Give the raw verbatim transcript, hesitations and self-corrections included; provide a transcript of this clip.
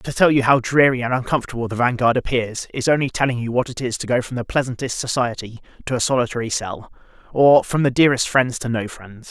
To tell you how dreary and uncomfortable the Vanguard appears is only telling you what it is to go from the pleasantest society to a solitary cell, or from the dearest friends to no friends.